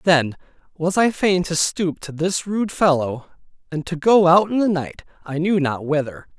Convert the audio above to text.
Then was I fain to stoop to this rude fellow, and to go out in the night, I knew not whither.